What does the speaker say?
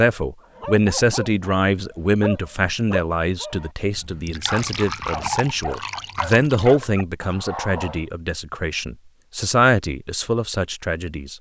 Therefore, when necessity drives women to fashion their lives to the taste of the insensitive or the sensual, then the whole thing becomes a tragedy of desecration. Society is full of such tragedies.